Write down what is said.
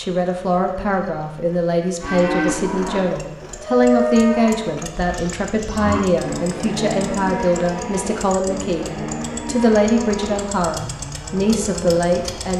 She read a florid paragraph in the ladies' page of the Sydney Journal, telling of the engagement of that intrepid pioneer and future empire builder, Mr. Colin McKee, to the Lady Bridget O'Hara, niece of the late and